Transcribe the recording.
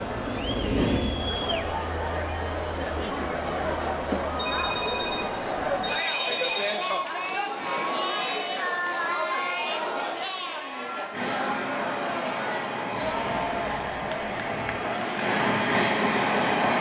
(no speech)